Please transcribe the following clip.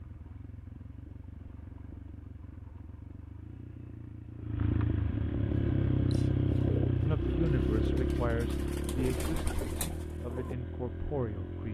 The universe requires the existence of an incorporeal creature.